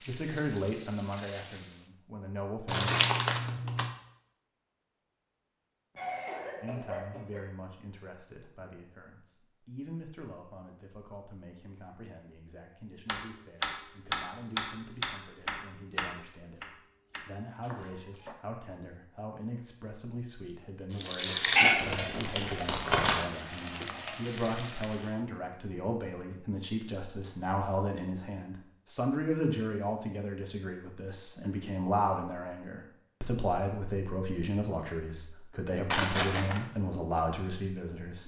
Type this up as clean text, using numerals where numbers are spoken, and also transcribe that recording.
This occurred late on the Monday afternoon when the Noble family, meantime very much interested by the occurrence. Even Mr. Lowe found it difficult to make him comprehend the exact condition of the affair, and could not induce him to be comforted when he did understand it. Then how gracious, how tender, how inexpressibly sweet had been the words he had given that afternoon. He had brought his telegram direct to the Old Bailey, and the Chief Justice now held it in his hand. Sundry of the jury altogether disagreed with this, and became loud in their anger. Supplied with a profusion of luxuries, could they have comforted him, and was allowed to receive visitors?